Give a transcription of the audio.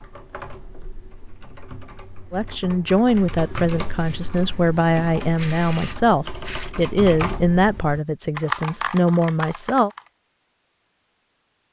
reflection join with that present consciousness whereby I am now myself. It is, in that part of its existence, no more myself